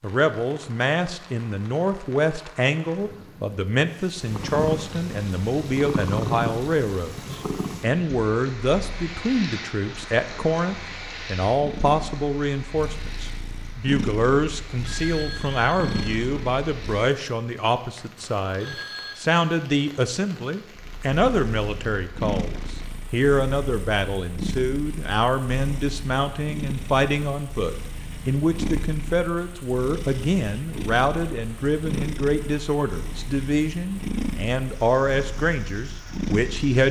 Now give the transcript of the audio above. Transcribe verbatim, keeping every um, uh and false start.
The rebels massed in the northwest angle of the Memphis and Charleston and the Mobile and Ohio railroads, and were thus between the troops at Corinth and all possible reinforcements. Buglers, concealed from our view by the brush on the opposite side, sounded the assembly and other military calls. Here another battle ensued, our men dismounting and fighting on foot, in which the Confederates were again routed and driven in great disorder. His division and R S Granger's, which he had